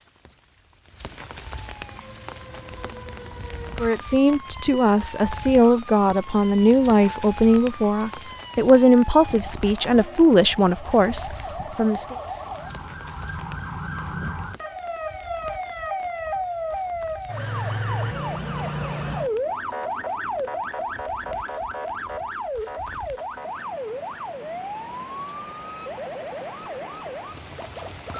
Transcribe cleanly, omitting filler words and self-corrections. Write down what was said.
For it seemed to us a seal of God upon the new life opening before us. It was an impulsive speech, and a foolish one, of course, from the stage.